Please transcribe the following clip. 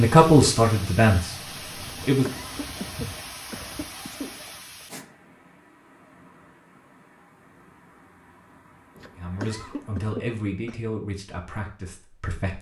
The couple started to dance. It was... cameras until every detail reached a practiced perfection.